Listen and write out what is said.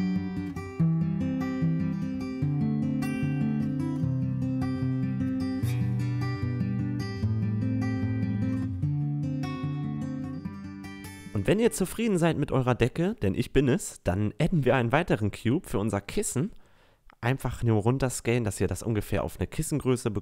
Und wenn ihr zufrieden seid mit eurer Decke, denn ich bin es, dann adden wir einen weiteren Cube für unser Kissen. Einfach nur runterscalen, dass ihr das ungefähr auf eine Kissengröße